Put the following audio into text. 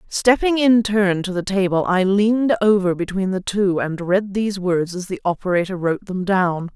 Stepping in turn to the table, I leaned over between the two and read these words as the operator wrote them down.